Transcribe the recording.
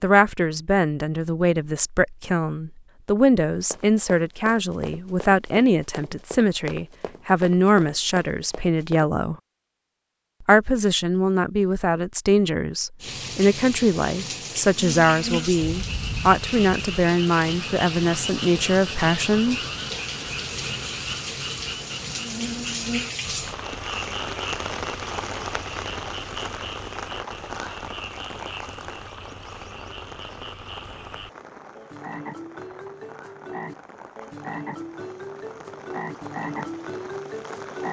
The rafters bend under the weight of this brick kiln. The windows, inserted casually, without any attempt at symmetry, have enormous shutters painted yellow. Our position will not be without its dangers. In a country life, such as ours will be, ought we not to bear in mind the evanescent nature of passion?